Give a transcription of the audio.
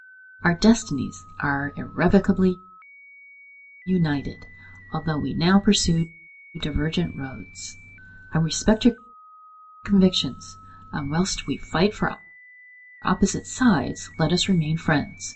Our destinies are irrevocably united, although we now pursue divergent roads. I respect your convictions, and whilst we fight for opposite sides, let us remain friends.